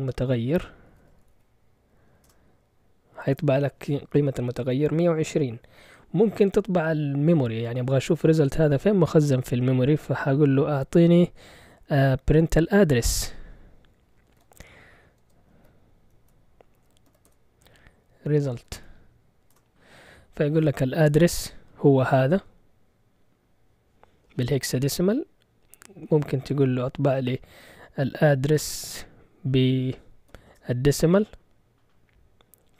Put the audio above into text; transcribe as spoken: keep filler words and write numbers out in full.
متغير، هيطبع لك قيمة المتغير مية وعشرين. ممكن تطبع الميموري، يعني ابغى اشوف ريزلت هذا فين مخزن في الميموري، فحقول له اعطيني آه print الادرس ريزلت، فيقول لك الادرس هو هذا بالهكساديسيمال. ممكن تقول له اطبع لي الادرس بالديسيمال